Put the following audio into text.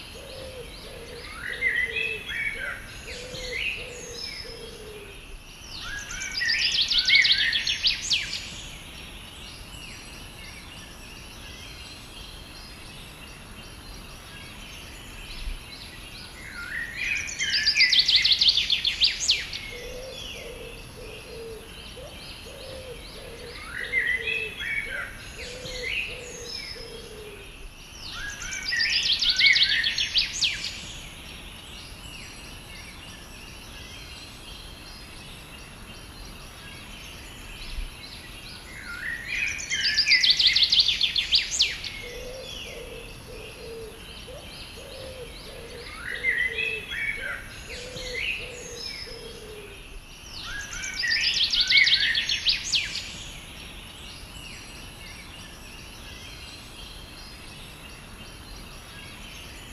(no speech)